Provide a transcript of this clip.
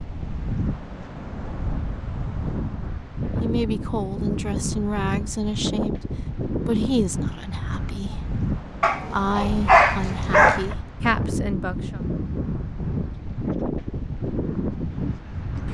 He may be cold and dressed in rags and ashamed, but he is not unhappy. I unhappy. Caps and buckshot.